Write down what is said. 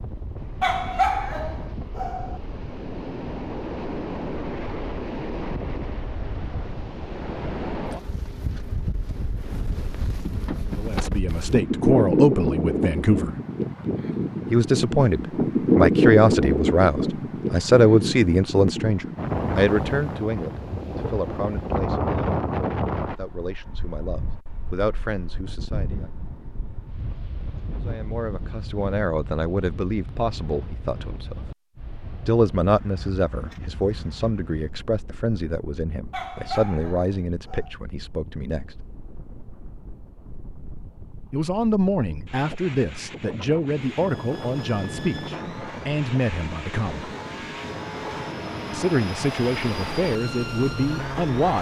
Nevertheless, be a mistake to quarrel openly with Vancouver. He was disappointed. My curiosity was roused. I said I would see the insolent stranger. I had returned to England to fill a prominent place in the world, without relations whom I loved, without friends whose society I am more of a Costaguanero than I would have believed possible, he thought to himself. Still as monotonous as ever, his voice in some degree expressed the frenzy that was in him, by suddenly rising in its pitch when he spoke to me next. It was on the morning after this that Joe read the article on John's speech, and met him by the column. Considering the situation of affairs, it would be unwise